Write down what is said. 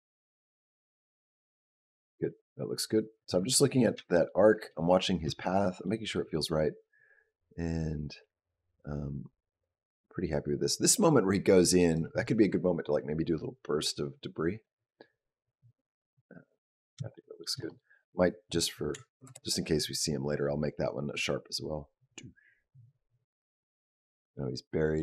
Good. That looks good. So I'm just looking at that arc. I'm watching his path. I'm making sure it feels right. And pretty happy with this. This moment where he goes in, that could be a good moment to like maybe do a little burst of debris. I think that looks good. Might just in case we see him later, I'll make that one sharp as well. No, he's buried.